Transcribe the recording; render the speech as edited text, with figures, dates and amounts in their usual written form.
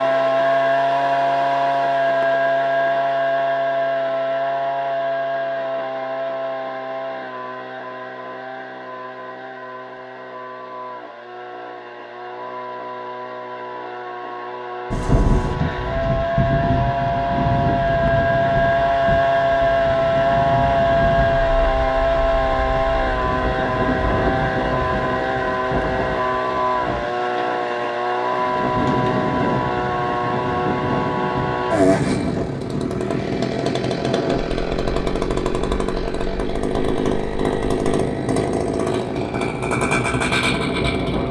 (no speech)